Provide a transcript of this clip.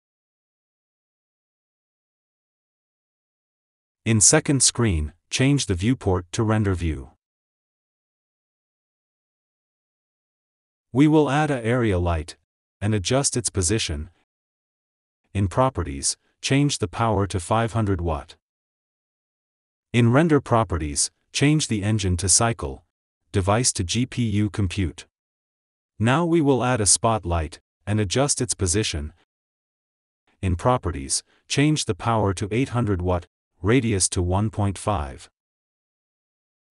In second screen, change the viewport to render view. We will add an area light and adjust its position. In properties, change the power to 500 watt. In render properties, change the engine to cycle, device to GPU compute. Now we will add a spotlight and adjust its position. In properties, change the power to 800 watt, radius to 1.5.